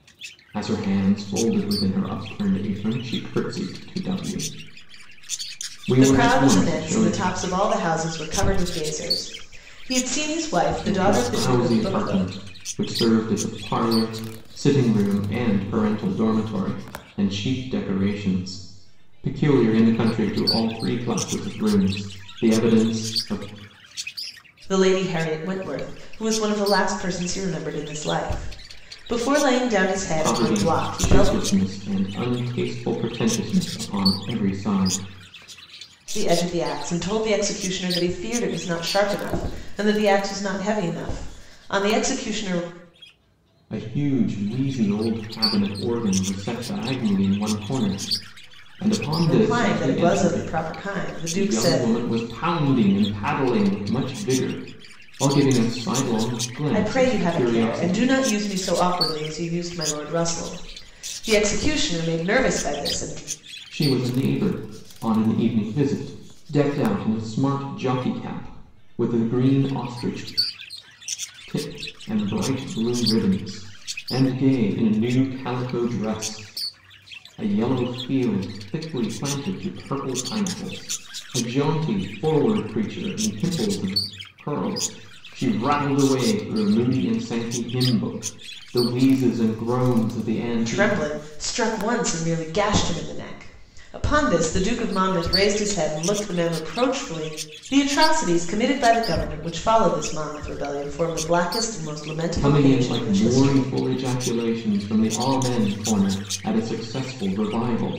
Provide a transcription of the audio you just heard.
As her hands folded within her upturned apron, she curtsied to W. The crowd was immense, and the tops of all the houses were covered with gazers. He had seen his wife, the daughter of the Duke of Buccleuch, which served as a parlor, sitting room, and parental dormitory, and chic decorations, peculiar in the country to all three classes of rooms, the evidence of the Lady Harriet Wentworth, who was one of the last persons he remembered in his life. Before laying down his head on the block, he felt and untasteful pretentiousness upon every side. The edge of the axe, and told the executioner that he feared it was not sharp enough, and that the axe was not heavy enough. On the executioner, a huge, wheezy old cabinet organ was set diagonally in one corner, and upon this, implying that it was of the proper kind, the Duke said, the young woman was pounding and paddling with much vigor, while giving a sidelong glance. I pray you have a care, and do not use me so awkwardly as you used my Lord Russell. The executioner, made nervous by this, and she was a neighbor on an evening visit, decked out in a smart jockey cap, with a green ostrich tip and bright blue ribbons, and gay in a new calico dress, a yellow field thickly planted with purple pineapples, a jaunty, forward creature in pimples and pearls. She rattled away through a moody and saintly hymn book, the wheezes and groans of the antique, trembling, struck once and nearly gashed him in the neck. Upon this, the Duke of Monmouth raised his head and looked the man reproachfully. The atrocities committed by the government which followed this Monmouth rebellion formed the blackest and most lamentable page in English history. Coming in like mournful ejaculations from the Amen corner at a successful revival.